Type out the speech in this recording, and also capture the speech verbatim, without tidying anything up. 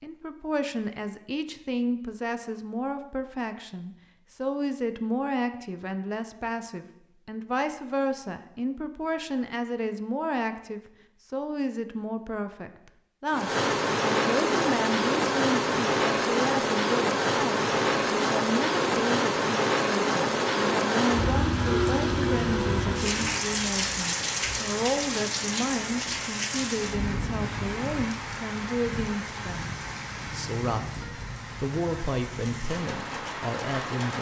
In proportion as each thing possesses more of perfection, so is it more active and less passive, and vice versa, in proportion as it is more active, so is it more perfect. Thus, although the man gives wings to acquiescing will itself, we shall never say that he is certain, whether more one through all the remedies against the emotions, or all that the mind, considered in itself alone, can do against them. Sora, the warpipe and fennel are at length